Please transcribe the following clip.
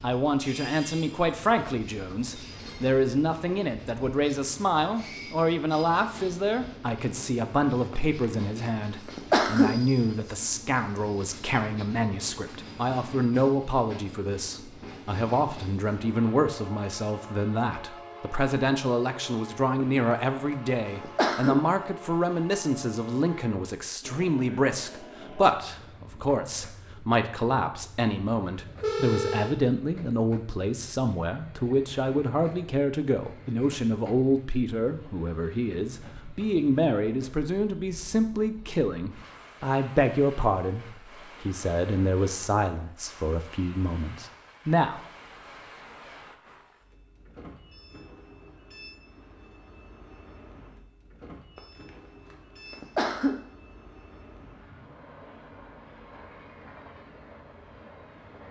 I want you to answer me quite frankly, Jones. There is nothing in it that would raise a smile, or even a laugh, is there? I could see a bundle of papers in his hand, and I knew that the scoundrel was carrying a manuscript. I offer no apology for this. I have often dreamt even worse of myself than that. The presidential election was drawing nearer every day, and the market for reminiscences of Lincoln was extremely brisk, but, of course, might collapse any moment. There was evidently an old place somewhere to which I would hardly care to go. The notion of old Peter, whoever he is, being married is presumed to be simply killing. "I beg your pardon," he said, and there was silence for a few moments. "Now,